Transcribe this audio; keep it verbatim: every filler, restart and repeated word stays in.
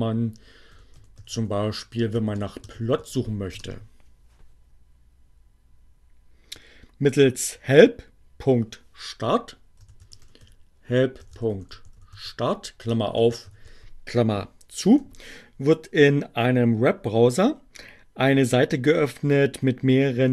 man zum Beispiel, wenn man nach Plot suchen möchte, mittels help.start, help.start, Klammer auf, Klammer zu, wird in einem Webbrowser eine Seite geöffnet mit mehreren